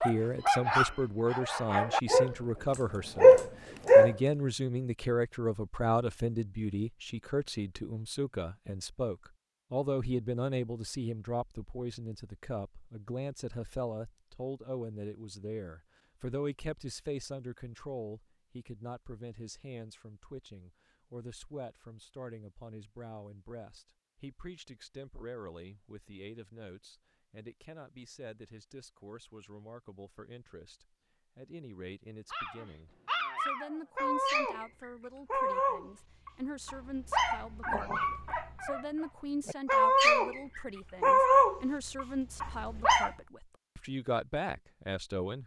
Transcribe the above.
Here, at some whispered word or sign, she seemed to recover herself, and again resuming the character of a proud, offended beauty, she curtsied to Umsuka and spoke. Although he had been unable to see him drop the poison into the cup, a glance at Hafela told Owen that it was there, for though he kept his face under control, he could not prevent his hands from twitching, or the sweat from starting upon his brow and breast. He preached extemporarily, with the aid of notes, and it cannot be said that his discourse was remarkable for interest, at any rate in its beginning. So then the queen sent out for little pretty things, and her servants piled the corn. After you got back? Asked Owen,